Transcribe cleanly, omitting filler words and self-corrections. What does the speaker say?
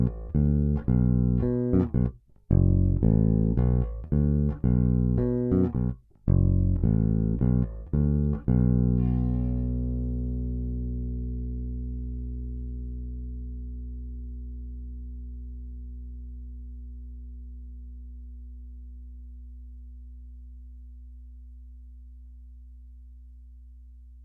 (no speech)